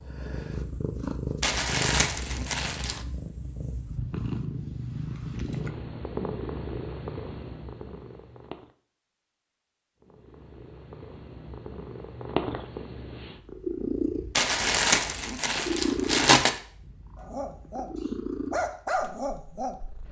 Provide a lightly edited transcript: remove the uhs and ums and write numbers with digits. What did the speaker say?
(no speech)